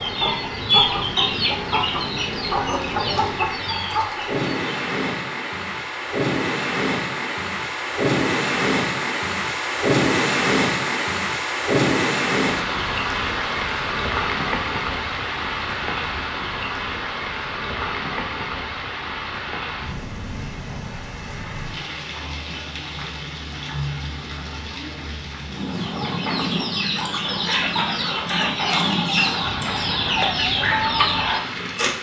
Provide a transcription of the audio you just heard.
(no speech)